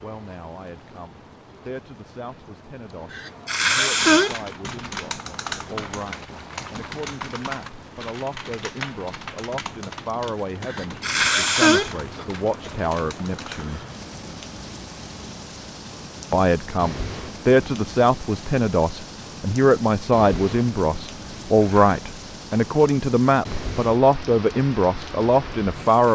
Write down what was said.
Well, now I had come. There to the south was Tenedos, and here at my side was Imbros, all right, and according to the map, but aloft over Imbros, aloft in a faraway heaven, was Samothrace, the watchtower of Neptune. I had come. There to the south was Tenedos, and here at my side was Imbros, all right, and according to the map, but aloft over Imbros, aloft in a faraway